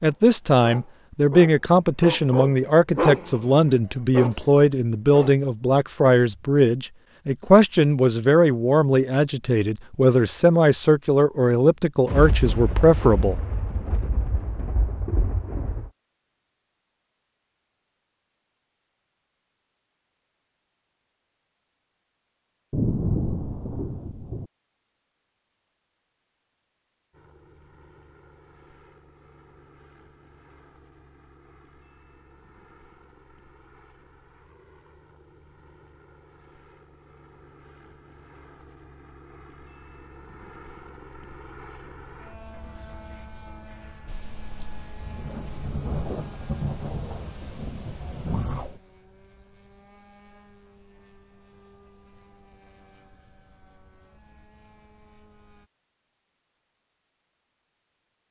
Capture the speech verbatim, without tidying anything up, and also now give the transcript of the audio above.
At this time, there being a competition among the architects of London to be employed in the building of Blackfriars Bridge, a question was very warmly agitated whether semicircular or elliptical arches were preferable.